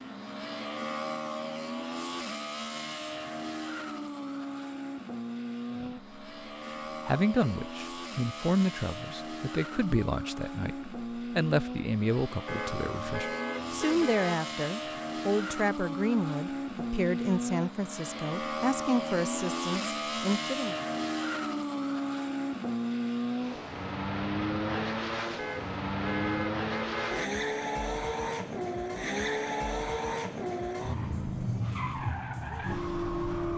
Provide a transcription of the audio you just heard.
Having done which, he informed the travelers that they could be lodged that night, and left the amiable couple to their refreshment. Soon thereafter, old Trapper Greenwood appeared in San Francisco, asking for assistance in fitting.